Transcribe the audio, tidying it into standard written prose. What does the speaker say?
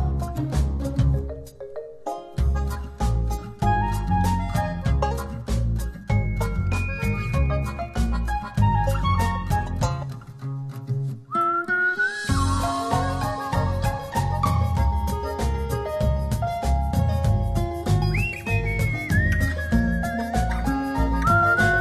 (no speech)